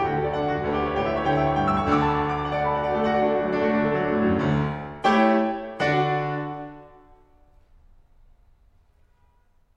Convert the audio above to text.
(no speech)